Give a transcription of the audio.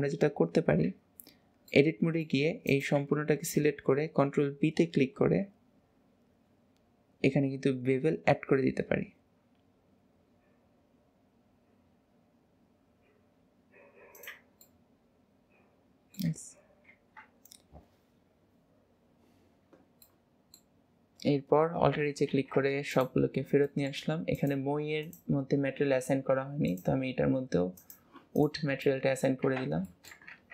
আমরা যেটা করতে পারি, এডিট মোডে গিয়ে এই সম্পূর্ণটাকে সিলেক্ট করে কন্ট্রোল বিতে ক্লিক করে এখানে কিন্তু বেভেল অ্যাড করে দিতে পারি। এরপর অল্টারিচে ক্লিক করে সবগুলোকে ফেরত নিয়ে আসলাম। এখানে বইয়ের মধ্যে ম্যাটেরিয়াল অ্যাসাইন করা হয়নি, তো আমি এটার মধ্যেও উড ম্যাটেরিয়ালটা অ্যাসাইন করে দিলাম।